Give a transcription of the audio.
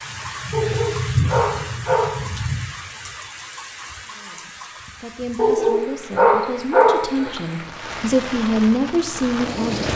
But the ambassador listened with as much attention as if he had never seen the object